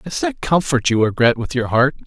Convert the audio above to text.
Does that comfort you or regret with your heart?